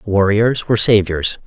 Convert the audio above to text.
Warriors were saviors.